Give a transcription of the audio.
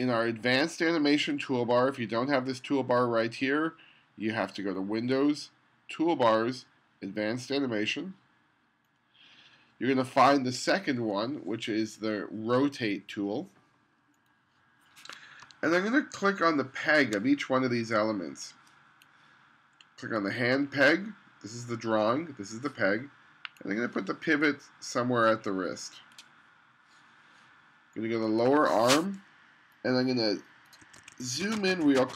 In our advanced animation toolbar, if you don't have this toolbar right here, you have to go to Windows, Toolbars, Advanced Animation. You're going to find the second one, which is the Rotate tool. And I'm going to click on the peg of each one of these elements. Click on the hand peg. This is the drawing. This is the peg. And I'm going to put the pivot somewhere at the wrist. I'm going to go to the lower arm. And I'm going to zoom in real